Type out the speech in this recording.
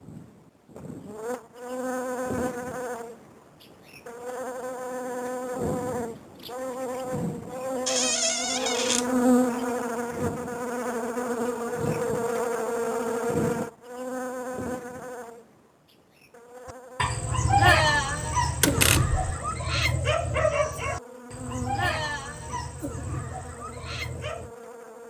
(no speech)